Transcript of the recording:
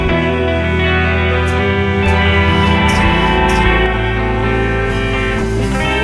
(no speech)